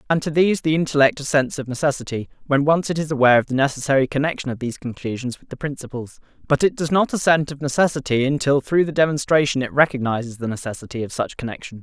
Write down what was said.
and to these the intellect a sense of necessity, when once it is aware of the necessary connection of these conclusions with the principles. But it does not assent of necessity until through the demonstration it recognises the necessity of such connection.